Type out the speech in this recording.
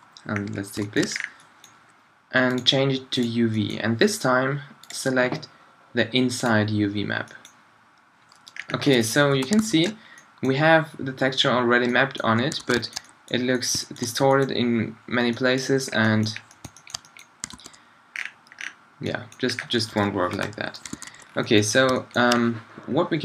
and let's take this and change it to UV, and this time select the inside UV map. Okay, so you can see we have the texture already mapped on it, but it looks distorted in many places, and yeah, just won't work like that. Okay, so what we